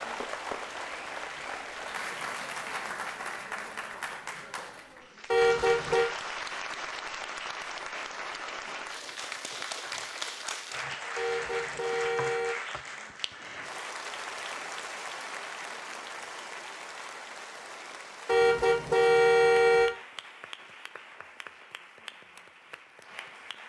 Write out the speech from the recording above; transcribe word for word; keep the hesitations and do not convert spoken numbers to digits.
(no speech)